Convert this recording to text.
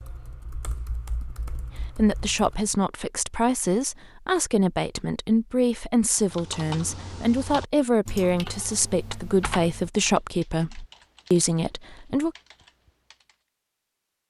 and that the shop has not fixed prices, ask an abatement in brief and civil terms and without ever appearing to suspect the good faith of the shopkeeper using it, and will